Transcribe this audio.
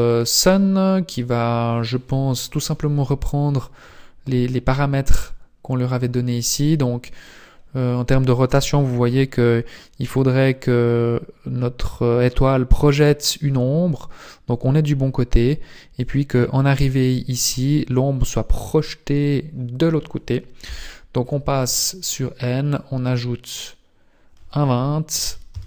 Sun qui va, je pense, tout simplement reprendre les paramètres qu'on leur avait donnés ici. Donc en termes de rotation, vous voyez que il faudrait que notre étoile projette une ombre, donc on est du bon côté, et puis qu'en arrivée ici, l'ombre soit projetée de l'autre côté. Donc on passe sur N, on ajoute un 20,